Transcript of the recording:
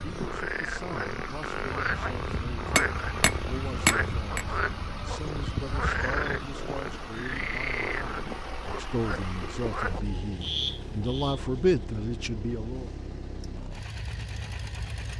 Exalted be He, and Allah forbid that it should be a law.